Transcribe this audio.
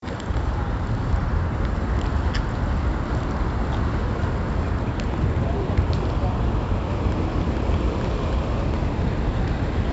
(no speech)